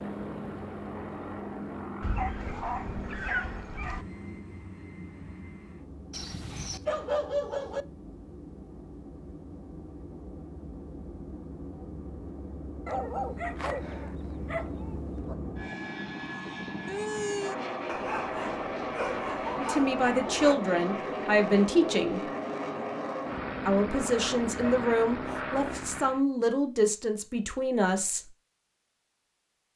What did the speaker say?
To me by the children I have been teaching. Our positions in the room left some little distance between us.